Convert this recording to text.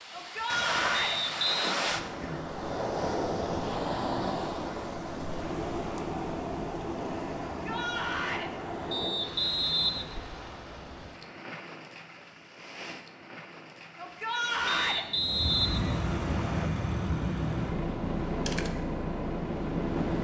(no speech)